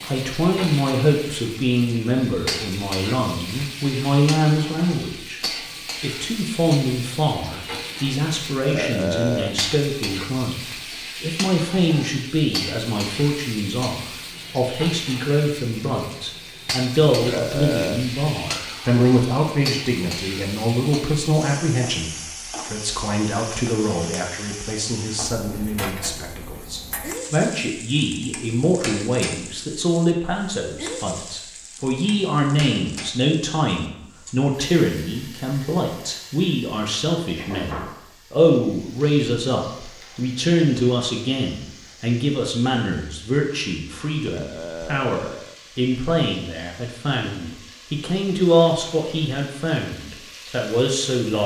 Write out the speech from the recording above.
I twine my hopes of being remembered in my line with my lamb's language. If too fond and far, these aspirations in their scope incline. If my fame should be, as my fortunes are, of hasty growth and blight, and dull oblivion bar, trembling with outraged dignity and no little personal apprehension, Fritz climbed out to the road after replacing his suddenly made spectacles. Worship ye immortal waves that saw Lepanto's fight, for ye are names no time nor tyranny can blight. We are selfish men. Oh, raise us up, return to us again, and give us manners, virtue, freedom, power. In playing there had found, he came to ask what he had found, that was so large.